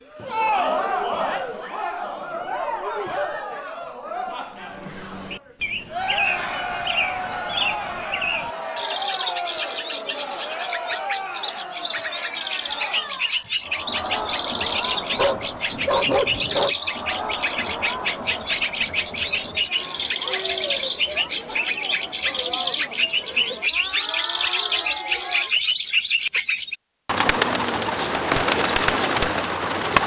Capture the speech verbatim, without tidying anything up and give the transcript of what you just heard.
(no speech)